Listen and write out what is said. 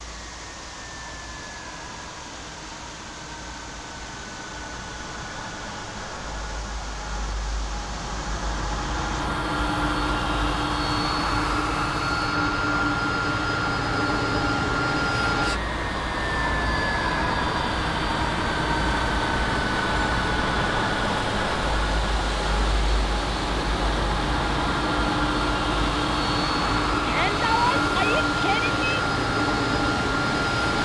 (no speech)